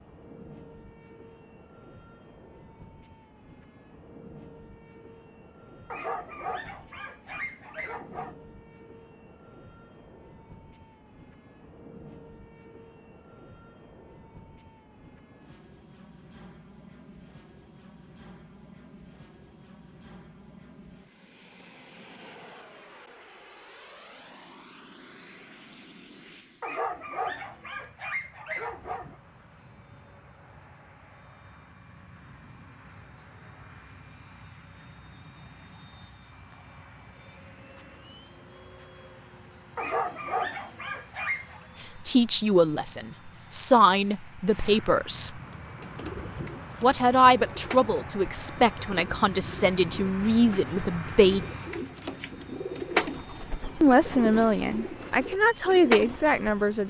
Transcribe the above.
Teach you a lesson. Sign the papers. What had I but trouble to expect when I condescended to reason with a baby? Less than 1 million. I cannot tell you the exact numbers of